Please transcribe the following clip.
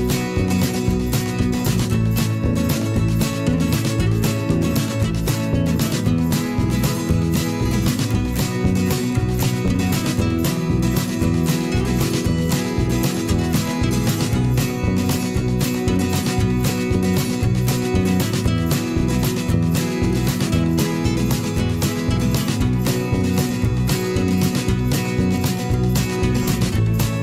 (no speech)